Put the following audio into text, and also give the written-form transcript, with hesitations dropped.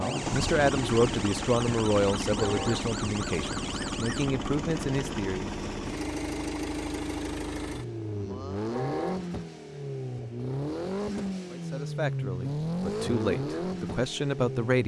Mr. Adams wrote to the Astronomer Royal several additional communications, making improvements in his theory. Quite satisfactorily, but too late. The question about the radio